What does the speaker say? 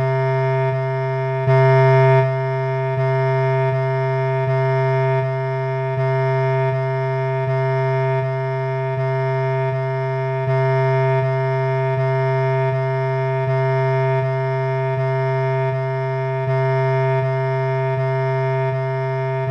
(no speech)